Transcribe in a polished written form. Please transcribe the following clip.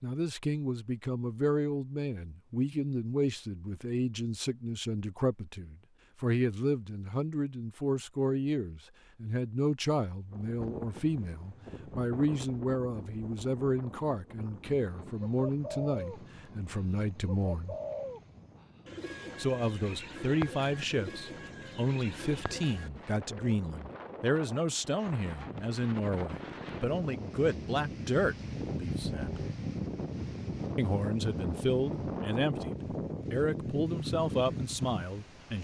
Now this king was become a very old man, weakened and wasted with age and sickness and decrepitude, for he had lived 180 years, and had no child, male or female, by reason whereof he was ever in cark and care from morning to night, and from night to morn. So of those 35 ships, only 15 got to Greenland. There is no stone here, as in Norway, but only good black dirt, Leif said. The horns had been filled and emptied. Eric pulled himself up and smiled,